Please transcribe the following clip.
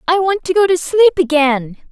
I want to go to sleep again.